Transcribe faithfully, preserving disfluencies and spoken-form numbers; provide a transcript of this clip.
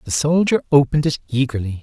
The soldier opened it eagerly.